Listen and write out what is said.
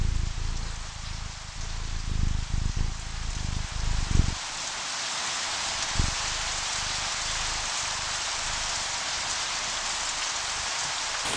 (no speech)